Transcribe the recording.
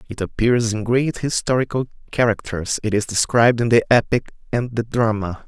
It appears in great historical characters. It is described in the epic and the drama.